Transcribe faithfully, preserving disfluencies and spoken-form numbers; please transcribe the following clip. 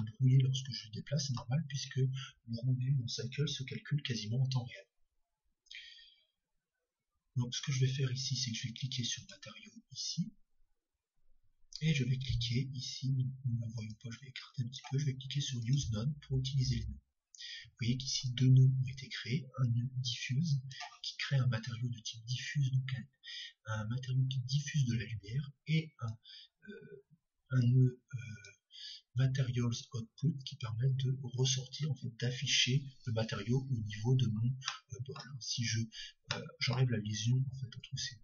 brouillé lorsque je le déplace, c'est normal puisque le rendu, mon cycle, se calcule quasiment en temps réel. Donc ce que je vais faire ici, c'est que je vais cliquer sur matériaux ici, et je vais cliquer ici, nous ne la voyons pas, je vais écarter un petit peu, je vais cliquer sur Use None pour utiliser les nœuds. Vous voyez qu'ici deux nœuds ont été créés, un nœud diffuse qui crée un matériau de type diffuse, donc un, un matériau qui diffuse de la lumière, et un, euh, un nœud euh, Materials Output qui permet de ressortir, en fait, d'afficher le matériau au niveau de mon euh, bol. Si je euh, j'enlève la liaison en fait entre ces